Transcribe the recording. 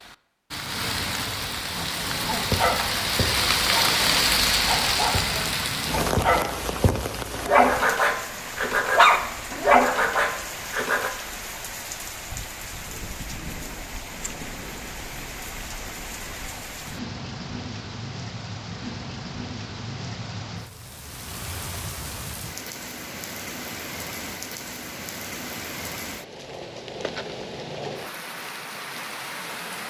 (no speech)